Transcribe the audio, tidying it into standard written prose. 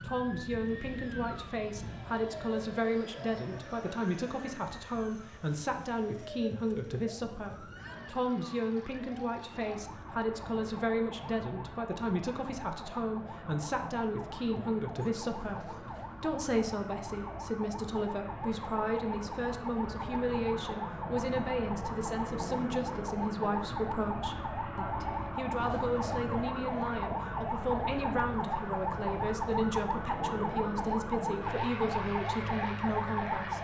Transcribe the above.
Tom's young pink-and-white face had its colours very much deadened by the time he took off his hat at home and sat down with keen hunger to his supper. Tom's young pink-and-white face had its colours very much deadened by the time he took off his hat at home and sat down with keen hunger to his supper. "Don't say so, Bessie," said Mr Tulliver, whose pride in these first moments of humiliation was in abeyance to the sense of some justice in his wife's reproach, that he would rather go and slay the Nemean lion or perform any round of heroic labours than endure perpetual appeals to his pity for evils over which he can make no conquest.